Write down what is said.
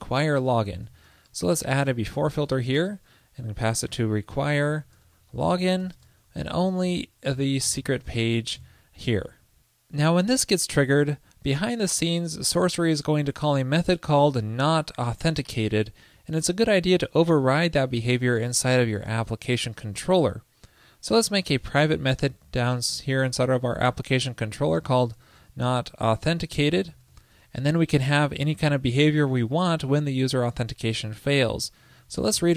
require login. So let's add a before filter here and then pass it to require login and only the secret page here. Now when this gets triggered, behind the scenes, Sorcery is going to call a method called notAuthenticated, and it's a good idea to override that behavior inside of your application controller. So let's make a private method down here inside of our application controller called notAuthenticated, and then we can have any kind of behavior we want when the user authentication fails. So let's read